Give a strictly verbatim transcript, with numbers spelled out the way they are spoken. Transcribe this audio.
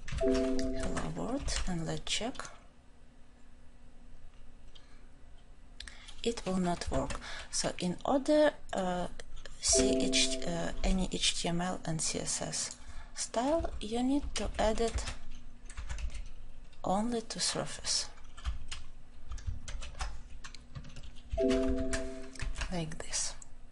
Hello world, and let's check. It will not work. So in order uh, see H uh, any H T M L and C S S style, you need to add it only to Surface, like this.